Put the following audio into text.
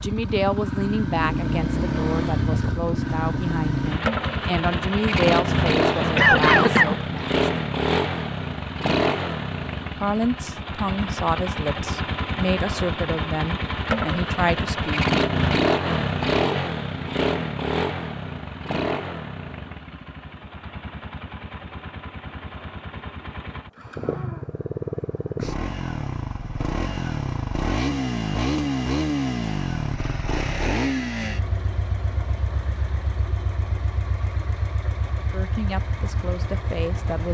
Jimmie Dale was leaning back against the door that was closed now behind him, and on Jimmie Dale's face was a black silk mask. Harlan's tongue sought his lips, made a circuit of them, and he tried to speak. Looking up disclosed a face that was